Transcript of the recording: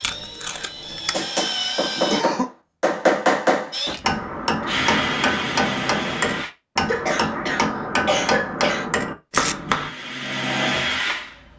(no speech)